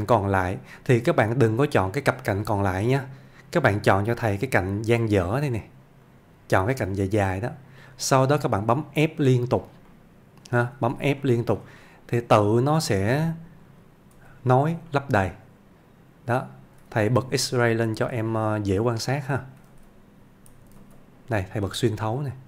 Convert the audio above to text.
còn lại thì các bạn đừng có chọn cái cặp cạnh còn lại nha. Các bạn chọn cho thầy cái cạnh dang dở đây nè. Chọn cái cạnh dài dài đó. Sau đó các bạn bấm F liên tục. Ha, bấm F liên tục thì tự nó sẽ nói lấp đầy. Đó, thầy bật X-ray lên cho em dễ quan sát ha. Đây, thầy bật xuyên thấu này.